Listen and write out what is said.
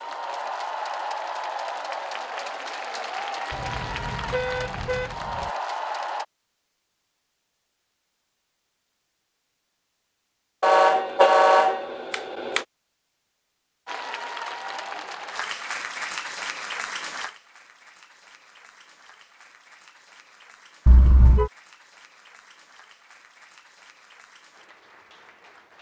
(no speech)